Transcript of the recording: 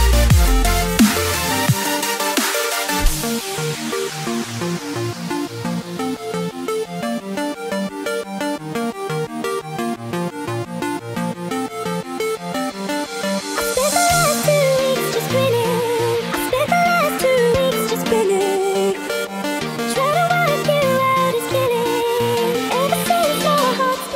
(no speech)